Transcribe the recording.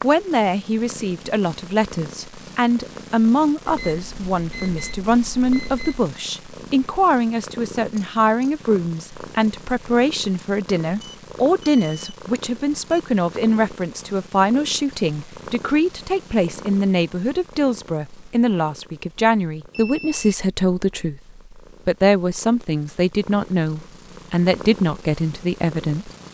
When there he received a lot of letters, and among others one from Mr. Runciman of the Bush, inquiring as to a certain hiring of rooms and preparation for a dinner or dinners which had been spoken of in reference to a final shooting decreed to take place in the neighbourhood of Dillsborough in the last week of January. The witnesses had told the truth, but there were some things they did not know and that did not get into the evidence.